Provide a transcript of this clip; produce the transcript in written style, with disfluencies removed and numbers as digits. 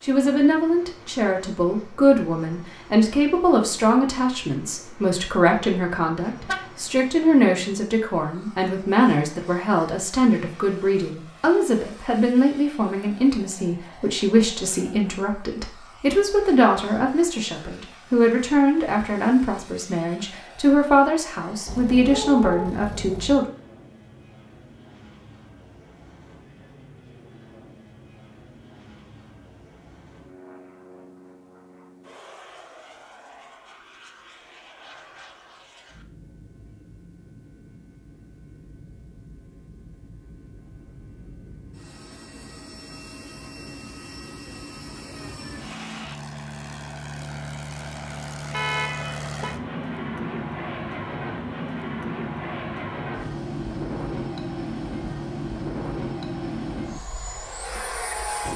She was a benevolent, charitable, good woman, and capable of strong attachments, most correct in her conduct, strict in her notions of decorum, and with manners that were held a standard of good breeding. Elizabeth had been lately forming an intimacy which she wished to see interrupted. It was with the daughter of Mr. Shepherd, who had returned after an unprosperous marriage to her father's house with the additional burden of 2 children.